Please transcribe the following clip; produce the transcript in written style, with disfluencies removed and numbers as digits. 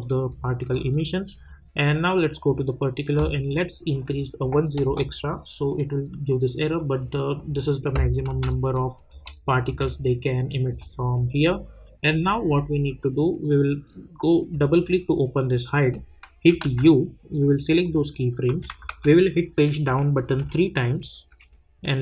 the particle emissions. And now let's go to the particular and let's increase a 10 extra, so it will give this error, but this is the maximum number of particles they can emit from here. And now what we need to do, we will go double click to open this hide, hit U, we will select those keyframes, we will hit page down button 3 times